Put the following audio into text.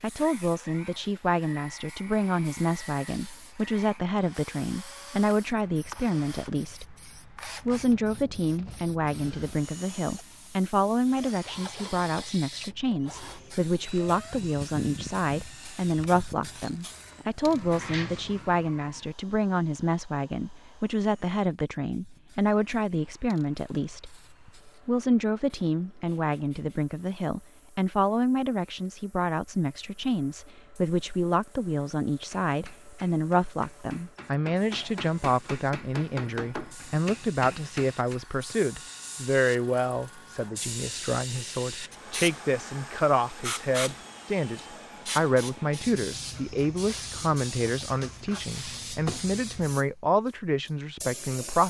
I told Wilson, the chief wagon master, to bring on his mess wagon, which was at the head of the train, and I would try the experiment at least. Wilson drove the team and wagon to the brink of the hill, and following my directions he brought out some extra chains, with which we locked the wheels on each side, and then rough-locked them. I told Wilson, the chief wagon master, to bring on his mess wagon, which was at the head of the train, and I would try the experiment at least. Wilson drove the team and wagon to the brink of the hill, and following my directions he brought out some extra chains, with which we locked the wheels on each side, and then rough-locked them. I managed to jump off without any injury, and looked about to see if I was pursued. "Very well," said the genius, drawing his sword. "Take this and cut off his head." Stand it. I read with my tutors, the ablest commentators on its teachings, and committed to memory all the traditions respecting the prophet